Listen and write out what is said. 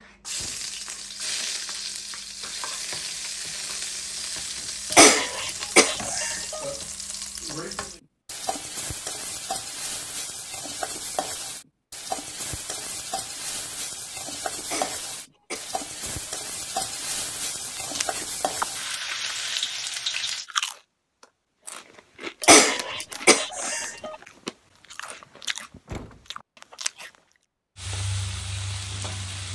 (no speech)